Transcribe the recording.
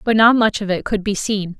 but not much of it could be seen.